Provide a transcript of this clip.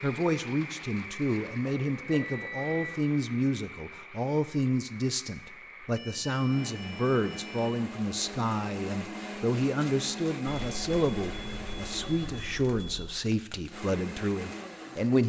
Her voice reached him, too, and made him think of all things musical, all things distant, like the sounds of birds falling from the sky, and, though he understood not a syllable, a sweet assurance of safety flooded through him. And when